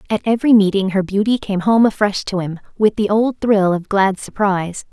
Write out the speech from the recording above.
At every meeting her beauty came home afresh to him, with the old thrill of glad surprise.